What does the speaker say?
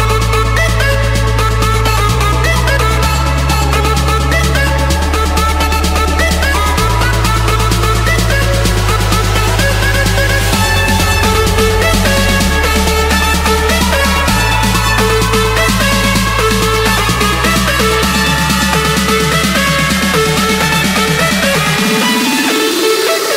(no speech)